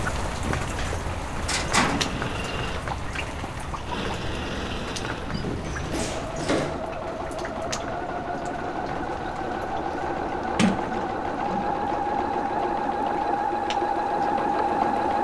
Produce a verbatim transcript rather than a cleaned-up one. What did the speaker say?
(no speech)